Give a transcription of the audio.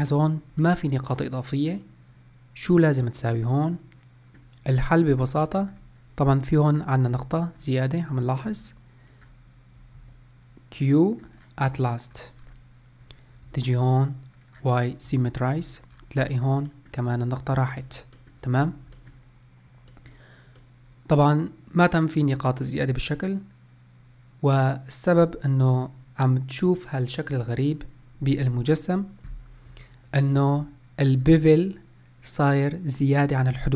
هون ما في نقاط إضافية. شو لازم تساوي هون؟ الحل ببساطة، طبعا في هون عنا نقطة زيادة عم نلاحظ Q at last. تجي هون Y symmetrize، تلاقي هون كمان النقطة راحت. تمام. طبعا ما تم في نقاط الزيادة بالشكل، والسبب انه عم تشوف هالشكل الغريب بالمجسم انه البيفل صاير زيادة عن الحدود.